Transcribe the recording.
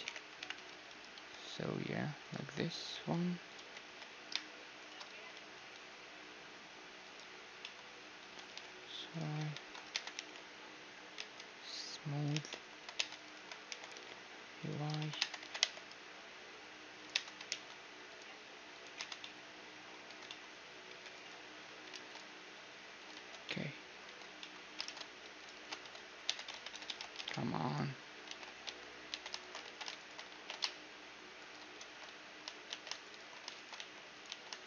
So yeah, like this one. So smooth UI. Okay. Come on.